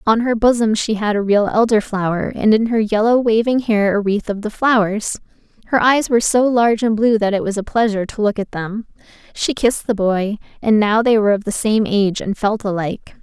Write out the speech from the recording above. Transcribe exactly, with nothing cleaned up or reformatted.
On her bosom she had a real elderflower, and in her yellow waving hair a wreath of the flowers. Her eyes were so large and blue that it was a pleasure to look at them. She kissed the boy, and now they were of the same age and felt alike.